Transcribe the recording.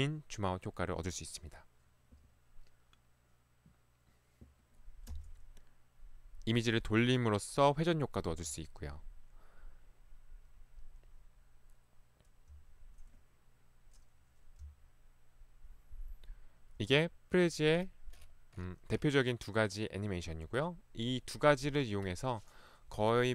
줌아웃 효과를 얻을 수 있습니다. 이미지를 돌림으로써 회전 효과도 얻을 수 있고요. 이게 프레즈의 대표적인 두 가지 애니메이션이고요. 이 두 가지를 이용해서 거의